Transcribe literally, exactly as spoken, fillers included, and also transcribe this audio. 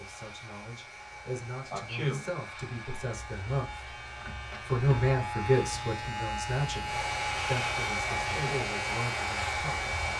such knowledge is not to know himself to be possessed thereof. For no man forgets what he knows naturally. That is the whole is larger than the cup.